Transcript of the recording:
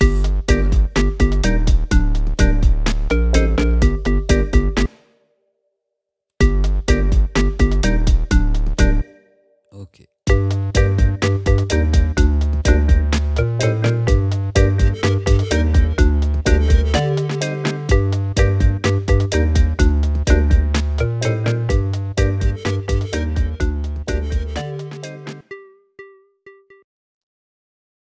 Okay.